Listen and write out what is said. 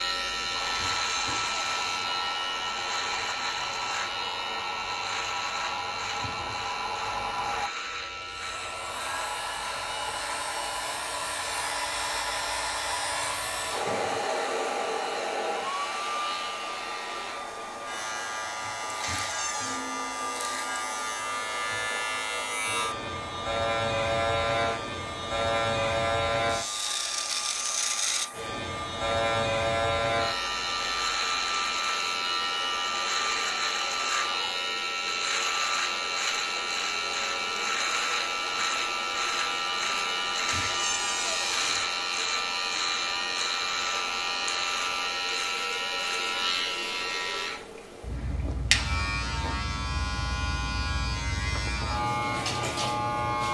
(no speech)